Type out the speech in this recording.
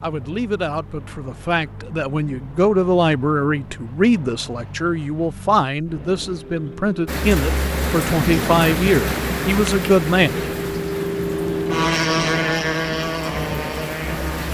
I would leave it out, but for the fact that when you go to the library to read this lecture, you will find this has been printed in it for 25 years. He was a good man.